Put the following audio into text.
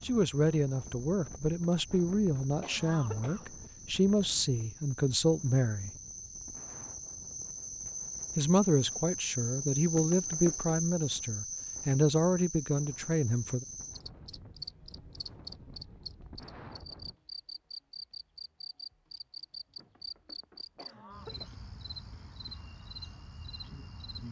She was ready enough to work, but it must be real, not sham work. She must see and consult Mary. His mother is quite sure that he will live to be Prime Minister, and has already begun to train him for